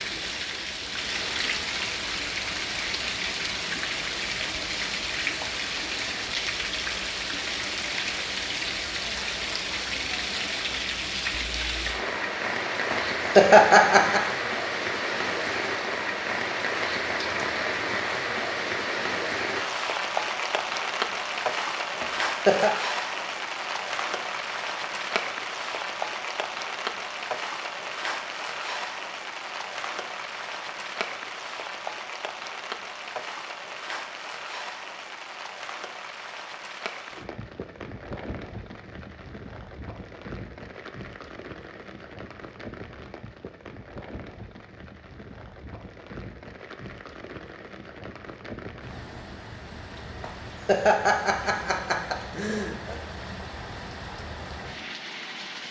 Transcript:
(no speech)